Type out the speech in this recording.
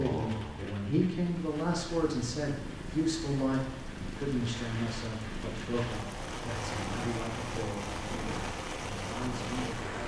When he came to the last words and said, useful life, couldn't restrain myself, but broke up. That's how I